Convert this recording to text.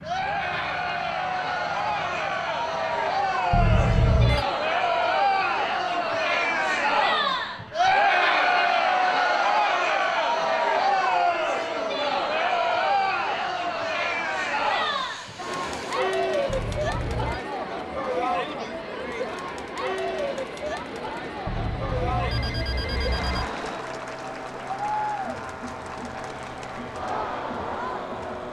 (no speech)